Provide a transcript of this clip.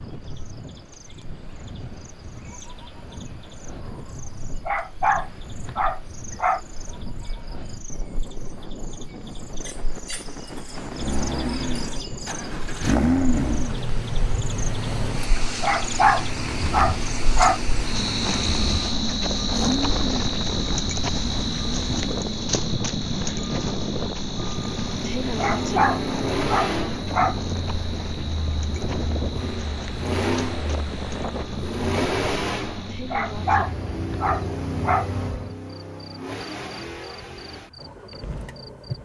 (no speech)